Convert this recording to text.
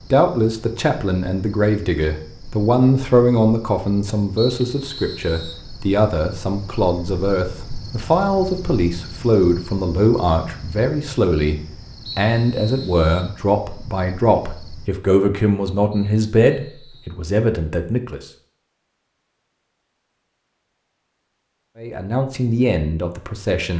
Doubtless the chaplain and the gravedigger, the one throwing on the coffin some verses of scripture, the other some clods of earth. The files of police flowed from the low arch very slowly, and, as it were, drop by drop. If Govardhana was not in his bed, it was evident that Nicholas, announcing the end of the procession,